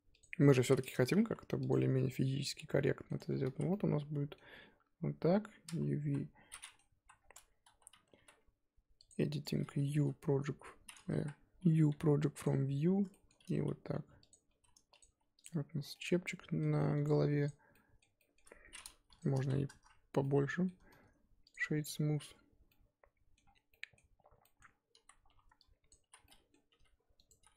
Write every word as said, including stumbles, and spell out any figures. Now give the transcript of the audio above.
Мы же все-таки хотим как-то более-менее физически корректно это сделать. Ну, вот у нас будет вот так. ю ви editing u project, э, u project from view. И вот так. Вот у нас чепчик на голове. Можно и побольше. Shade smooth.